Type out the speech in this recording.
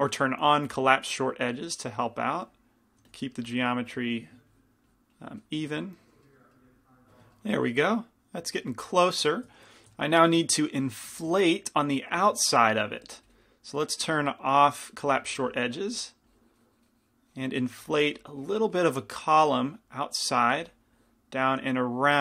or turn on collapse short edges to help out. Keep the geometry even. There we go. That's getting closer. I now need to inflate on the outside of it. So let's turn off collapse short edges and inflate a little bit of a column outside, down and around.